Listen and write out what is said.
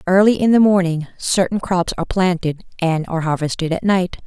Early in the morning, certain crops are planted and are harvested at night.